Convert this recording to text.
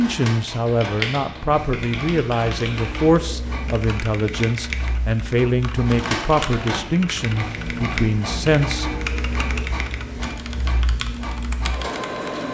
intentions, however, not properly realizing the force of intelligence and failing to make a proper distinction between sense